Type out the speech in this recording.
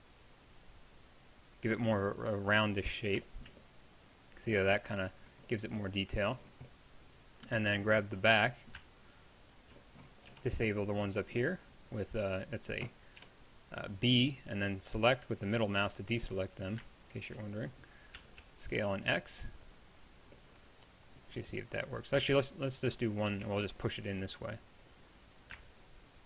give it more a roundish shape. See how that kind of gives it more detail. And then grab the back, disable the ones up here with it's a B, and then select with the middle mouse to deselect them, in case you're wondering. Scale on X. Actually, see if that works. Actually, let's just do one. We'll just push it in this way.